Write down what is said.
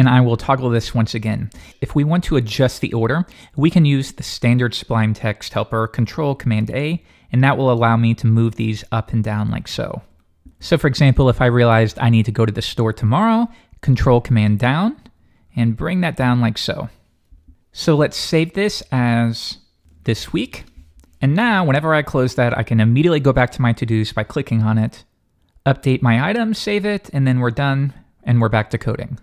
And I will toggle this once again. If we want to adjust the order, we can use the standard Sublime Text Helper Control-Command-A, and that will allow me to move these up and down like so. So for example, if I realized I need to go to the store tomorrow, Control-Command-Down, and bring that down like so. So let's save this as this week. And now, whenever I close that, I can immediately go back to my to-dos by clicking on it, update my item, save it, and then we're done, and we're back to coding.